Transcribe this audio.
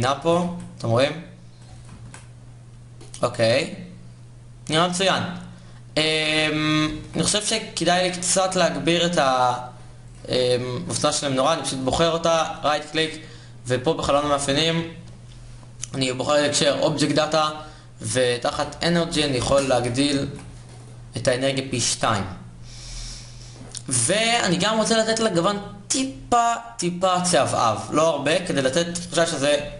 פה, אתם רואים? אוקיי. נראה מצוין. אני חושב שכדאי לי קצת להגביר את ההבצעה של המנורה, אני פשוט בוחר אותה, רייט קליק, ופה בחלון המאפיינים אני בוחר להקשר אובייקט דאטה, ותחת אנרגי אני יכול להגדיל את האנרגיה פי 2. ואני גם רוצה לתת לגוון טיפה צהבהב, לא הרבה, כדי לתת תחושה שזה